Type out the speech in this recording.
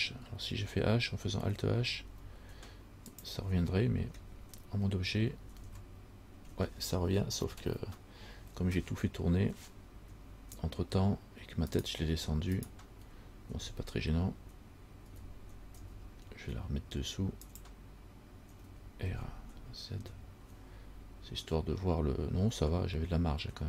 Alors si j'ai fait H en faisant Alt H, ça reviendrait, mais en mode objet, ouais, ça revient, sauf que comme j'ai tout fait tourner entre temps et que ma tête je l'ai descendu, bon, c'est pas très gênant. Je vais la remettre dessous. R, Z. C'est histoire de voir le. Non, ça va, j'avais de la marge quand même.